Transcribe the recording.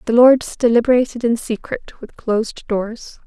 The Lord deliberated in secret with closed doors.